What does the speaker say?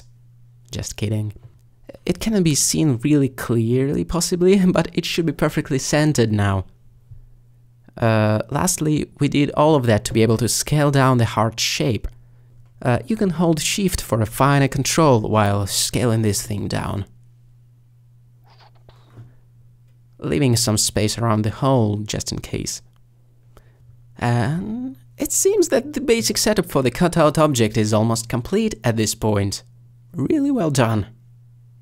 Just kidding. It cannot be seen really clearly, possibly, but it should be perfectly centered now. Lastly, we did all of that to be able to scale down the heart shape. You can hold Shift for a finer control while scaling this thing down. Leaving some space around the hole, just in case. And it seems that the basic setup for the cutout object is almost complete at this point. Really well done.